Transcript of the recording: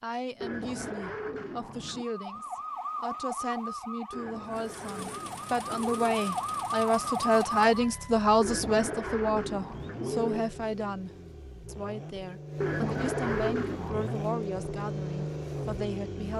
I am Gisli, of the Shieldings. Otto sendeth me to the Hallsun, but on the way I was to tell tidings to the houses west of the water. So have I done. It's white there. On the eastern bank were the warriors gathering, for they had beheld